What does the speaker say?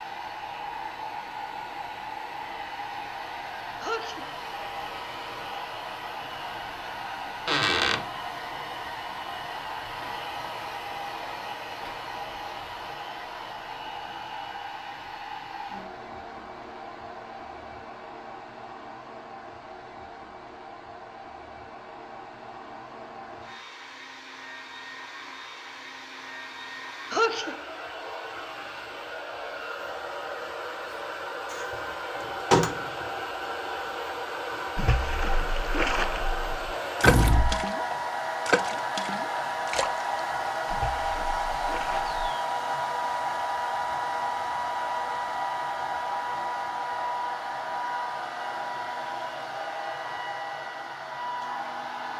(no speech)